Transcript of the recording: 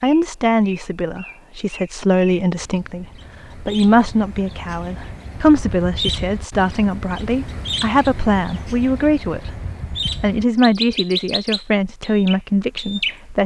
"I understand you, Sibylla," she said slowly and distinctly, "but you must not be a coward." "Come, Sibylla," she said, starting up brightly. "I have a plan. Will you agree to it?" "And it is my duty, Lizzie, as your friend, to tell you my conviction that